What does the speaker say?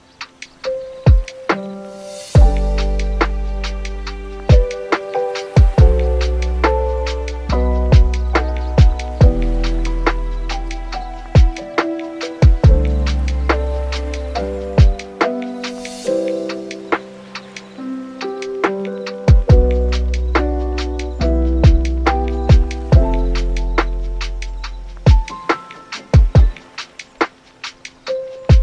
(no speech)